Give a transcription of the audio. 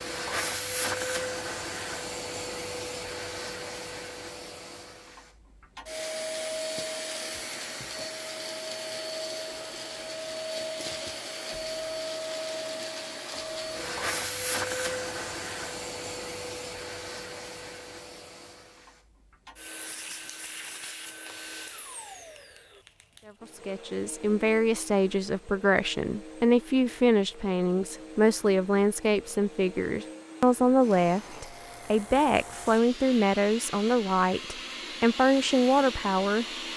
Sketches in various stages of progression, and a few finished paintings, mostly of landscapes and figures. On the left, a beck flowing through meadows on the right, and furnishing water power